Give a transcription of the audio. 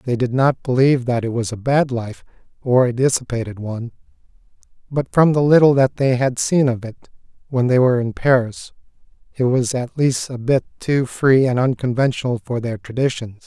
They did not believe that it was a bad life or a dissipated one, but from the little that they had seen of it when they were in Paris, it was at least a bit too free and unconventional for their traditions.